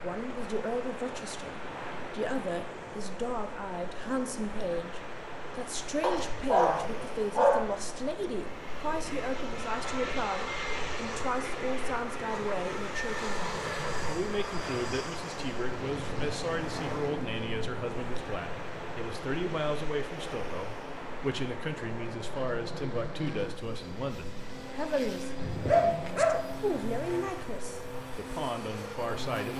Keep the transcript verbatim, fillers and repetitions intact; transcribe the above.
One is the Earl of Rochester, the other is dark-eyed, handsome page. That strange page with the face of the lost lady. Twice he opened his eyes to reply, and twice all sounds died away in a choking voice. We may conclude that Missus Tebrick was as sorry to see her old nanny as her husband was glad. It was thirty miles away from Stokoe, which in the country means as far as Timbuktu does to us in London. Heavens! Extraordinary likeness. The pond on the far side, it